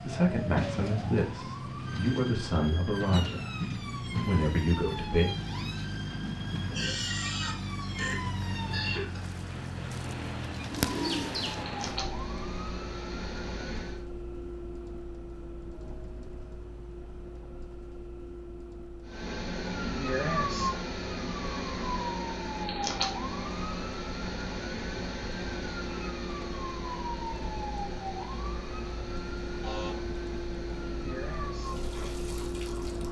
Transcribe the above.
The second maxim is this: you are the son of a Raja whenever you go to bed.